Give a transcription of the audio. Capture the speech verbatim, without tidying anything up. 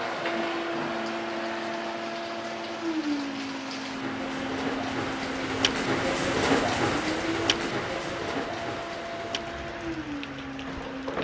(no speech)